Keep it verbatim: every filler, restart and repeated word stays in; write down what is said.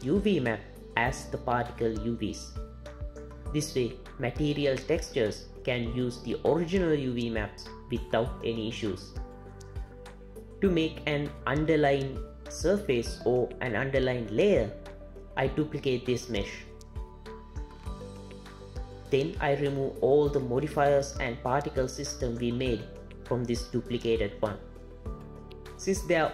U V map as the particle U Vs. This way, material textures can use the original U V maps without any issues. To make an underlying surface or an underlying layer, I duplicate this mesh. Then I remove all the modifiers and particle system we made from this duplicated one. Since there are